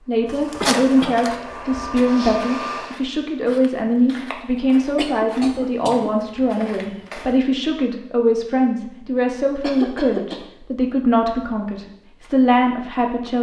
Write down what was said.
Later, holding Carrot's spear in battle, if he shook it over his enemy, they became so frightened that they all wanted to run away. But if he shook it over his friends, they were so filled with courage that they could not be conquered. It's the land of happy children.